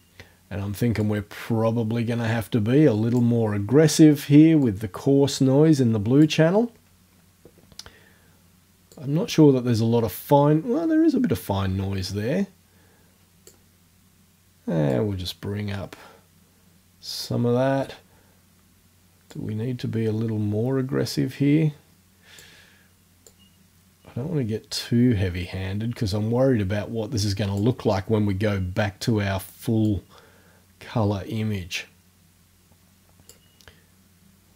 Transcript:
And I'm thinking we're probably going to have to be a little more aggressive here with the coarse noise in the blue channel. I'm not sure that there's a lot of fine, well, there is a bit of fine noise there. And we'll just bring up some of that. Do we need to be a little more aggressive here? I don't want to get too heavy-handed because I'm worried about what this is going to look like when we go back to our full color image.